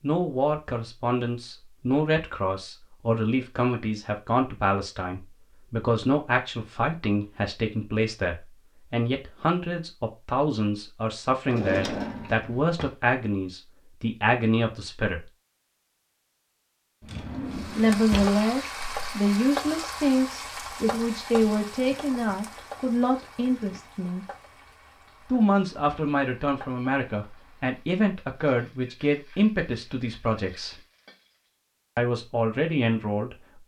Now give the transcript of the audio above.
No war correspondents, no Red Cross or relief committees have gone to Palestine because no actual fighting has taken place there. And yet hundreds of thousands are suffering there, that worst of agonies, the agony of the spirit. Nevertheless, the useless things with which they were taken up could not interest me. 2 months after my return from America, an event occurred which gave impetus to these projects. I was already enrolled